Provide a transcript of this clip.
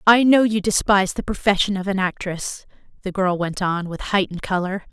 "I know you despise the profession of an actress," the girl went on with heightened color.